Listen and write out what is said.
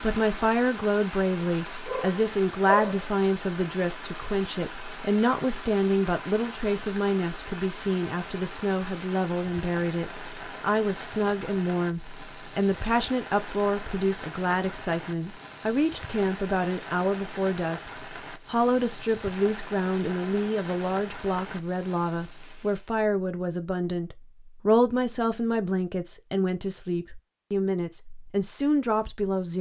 But my fire glowed bravely, as if in glad defiance of the drift to quench it, and notwithstanding but little trace of my nest could be seen after the snow had leveled and buried it, I was snug and warm, and the passionate uproar produced a glad excitement. I reached camp about an hour before dusk, hollowed a strip of loose ground in the lee of a large block of red lava, where firewood was abundant, rolled myself in my blankets, and went to sleep. A few minutes, and soon dropped below 0.